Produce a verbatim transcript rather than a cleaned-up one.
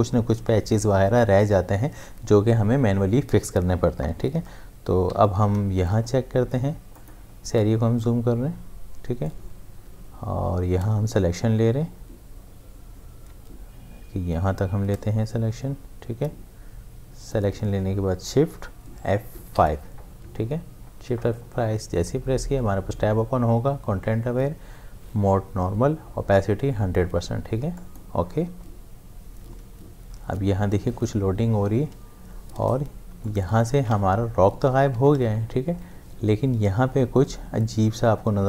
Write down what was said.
कुछ ना कुछ पैचेस वगैरह रह जाते हैं जो कि हमें मैनुअली फिक्स करने पड़ते हैं। ठीक है, तो अब हम यहाँ चेक करते हैं, इस एरिया को हम जूम कर रहे हैं। ठीक है, और यहाँ हम सिलेक्शन ले रहे हैं कि यहाँ तक हम लेते हैं सिलेक्शन। ठीक है, सिलेक्शन लेने के बाद शिफ्ट एफ फाइव। ठीक है, शिफ्ट एफ फाइव जैसे ही प्रेस किया हमारे पास टैब ओपन होगा, content aware, mode normal, opacity hundred percent. ठीक है, ओके। अब यहाँ देखिए कुछ लोडिंग हो रही है और यहाँ से हमारा रॉक तो गायब हो गया है। ठीक है, लेकिन यहाँ पे कुछ अजीब सा आपको नज़र